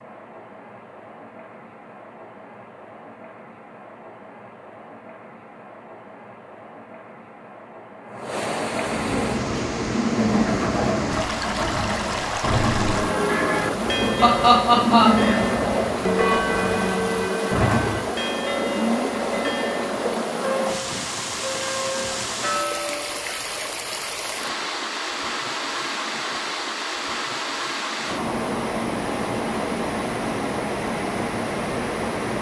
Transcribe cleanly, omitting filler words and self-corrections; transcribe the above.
(no speech)